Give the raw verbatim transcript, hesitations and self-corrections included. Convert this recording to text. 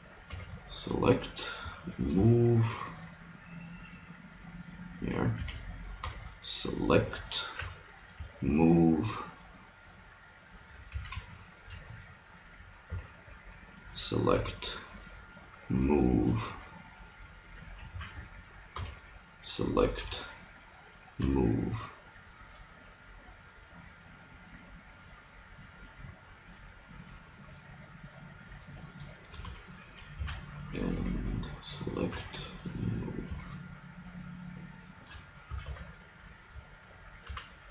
select, move here, select, move, select, move, select, move. And select, move.